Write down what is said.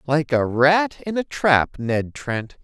Like a rat in a trap, Ned Trent.